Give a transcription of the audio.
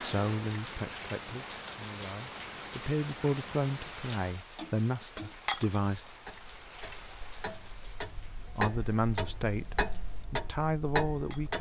Solely perspective, appeared before the throne to pray. Their master devised all the demands of state, and tithe of all that we